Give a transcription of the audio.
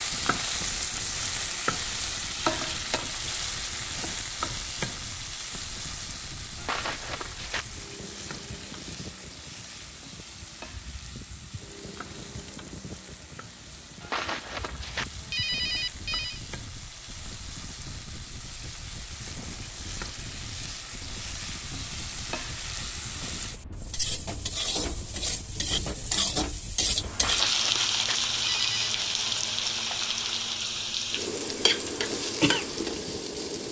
(no speech)